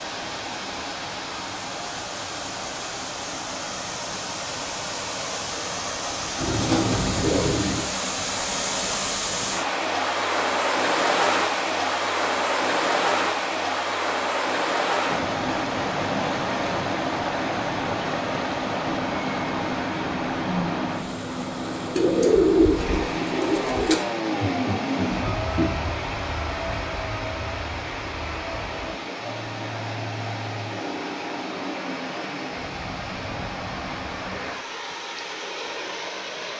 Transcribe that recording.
(no speech)